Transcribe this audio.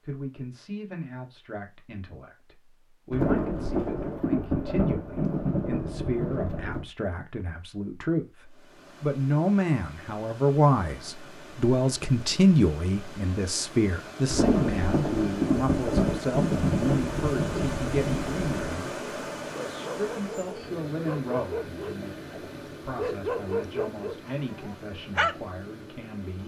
Could we conceive an abstract intellect? We might conceive it living continually in the sphere of abstract and absolute truth. But no man, however wise, dwells continually in this sphere. The same man who muffles himself in a woolly fur to keep from getting greenery will strip himself to a linen robe, a process by which almost any confession required can be